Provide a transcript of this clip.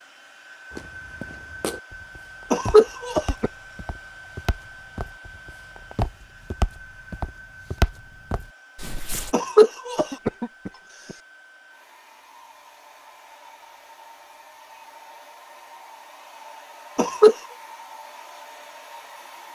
(no speech)